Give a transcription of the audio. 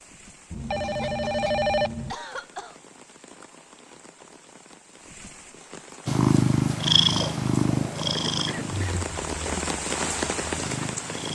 (no speech)